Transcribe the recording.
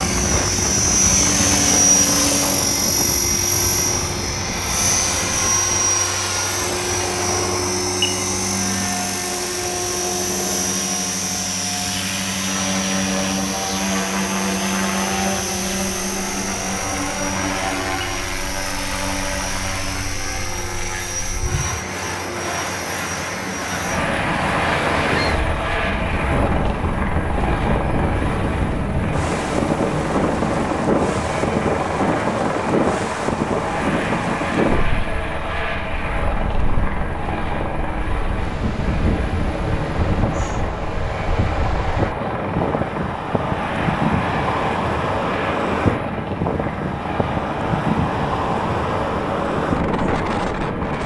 (no speech)